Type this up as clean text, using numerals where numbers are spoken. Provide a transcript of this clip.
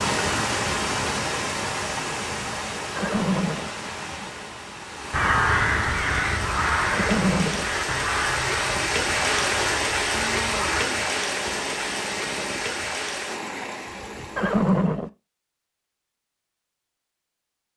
(no speech)